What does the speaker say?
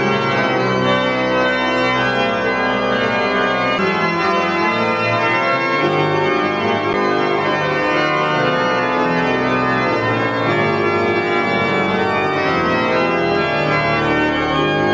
(no speech)